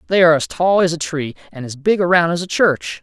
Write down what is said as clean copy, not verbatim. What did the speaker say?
They are as tall as a tree and as big around as a church.